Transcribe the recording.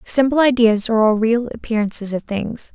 Simple ideas are all real appearances of things.